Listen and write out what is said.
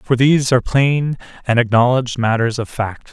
for these are plain and acknowledged matters of fact.